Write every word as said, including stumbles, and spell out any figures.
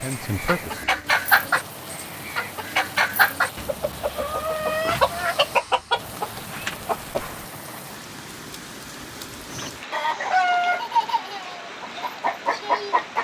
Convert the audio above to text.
intents and purposes.